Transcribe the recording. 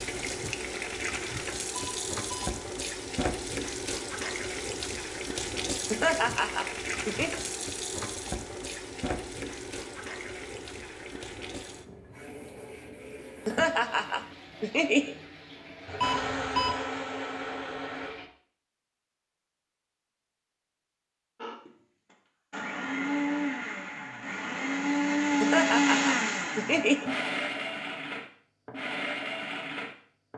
(no speech)